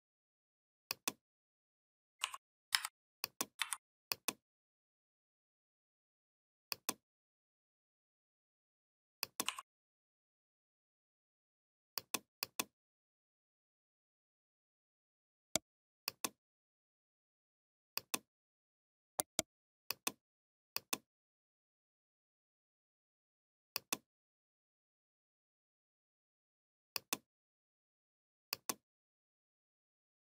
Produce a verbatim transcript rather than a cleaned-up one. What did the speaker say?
(no speech)